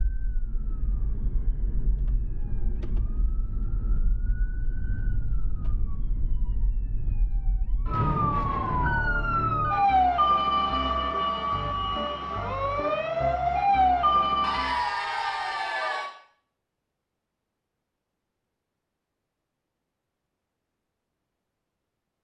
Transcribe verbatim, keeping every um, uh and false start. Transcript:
(no speech)